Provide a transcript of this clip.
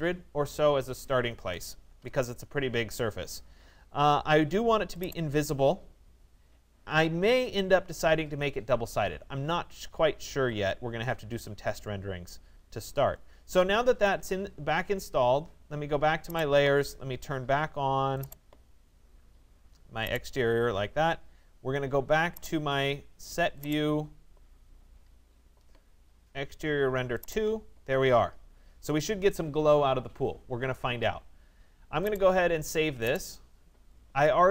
100 or so as a starting place because it's a pretty big surface. I do want it to be invisible. I may end up deciding to make it double-sided. I'm not quite sure yet. We're going to have to do some test renderings to start. So now that that's back installed, let me go back to my layers. Let me turn back on my exterior like that. We're going to go back to my set view exterior render 2. There we are. So we should get some glow out of the pool. We're going to find out. I'm going to go ahead and save this. I already